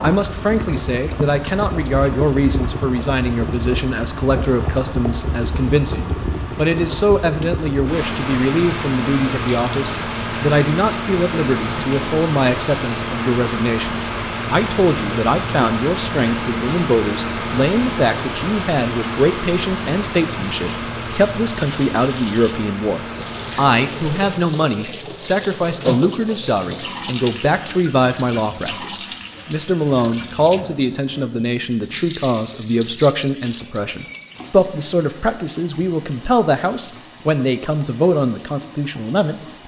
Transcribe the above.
I must frankly say that I cannot regard your reasons for resigning your position as collector of customs as convincing, but it is so evidently your wish to be relieved from the duties of the office that I do not feel at liberty to withhold my acceptance of your resignation. I told you that I found your strength with women voters lay in the fact that you had, with great patience and statesmanship, kept this country out of the European war. I, who have no money, sacrifice a lucrative salary and go back to revive my law practice. Mr. Malone called to the attention of the nation the true cause of the obstruction and suppression. But the sort of practices we will compel the House, when they come to vote on the constitutional amendment,